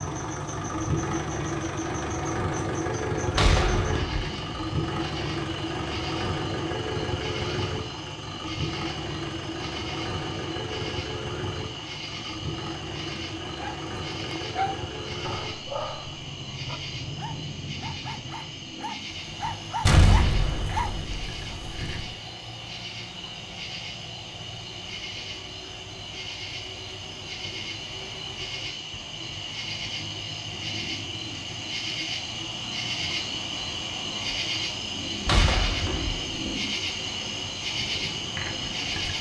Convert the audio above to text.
(no speech)